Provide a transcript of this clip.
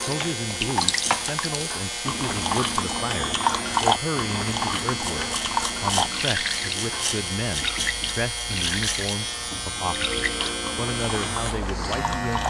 soldiers in blue, sentinels and speakers of wood for the fires, were hurrying into the earthworks, on the crests of which stood men, dressed in the uniforms of officers. One another how they would wipe the ink